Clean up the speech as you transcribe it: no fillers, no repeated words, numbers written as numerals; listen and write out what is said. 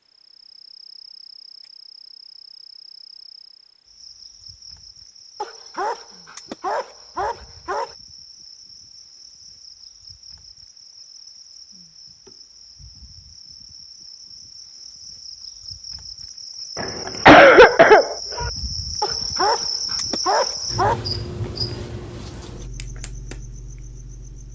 (no speech)